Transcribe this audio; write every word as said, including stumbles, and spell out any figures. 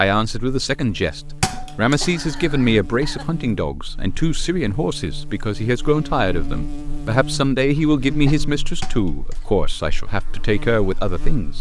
I answered with a second jest. Ramesses has given me a brace of hunting dogs and two Syrian horses because he has grown tired of them. Perhaps someday he will give me his mistress too. Of course, I shall have to take her with other things.